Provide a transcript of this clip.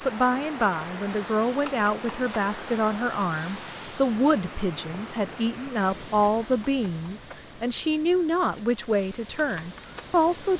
But by and by, when the girl went out with her basket on her arm, the wood pigeons had eaten up all the beans, and she knew not which way to turn. Also